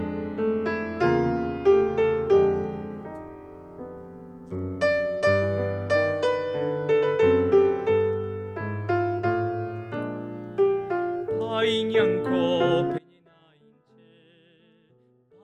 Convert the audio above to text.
(no speech)